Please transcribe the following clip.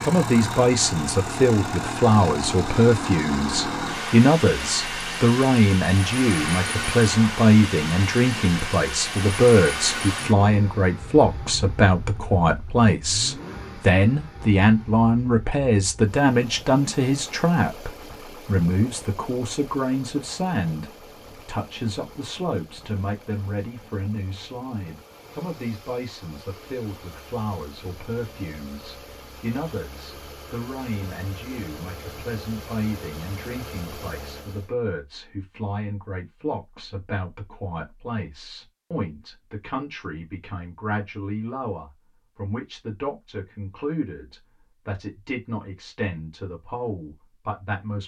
Some of these basins are filled with flowers or perfumes. In others, the rain and dew make a pleasant bathing and drinking place for the birds who fly in great flocks about the quiet place. Then the antlion repairs the damage done to his trap, removes the coarser grains of sand, touches up the slopes to make them ready for a new slide. Some of these basins are filled with flowers or perfumes. In others, the rain and dew make a pleasant bathing and drinking place for the birds who fly in great flocks about the quiet place. The country became gradually lower, from which the doctor concluded that it did not extend to the pole, but that most